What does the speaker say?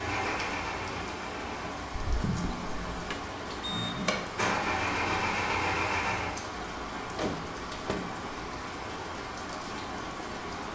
(no speech)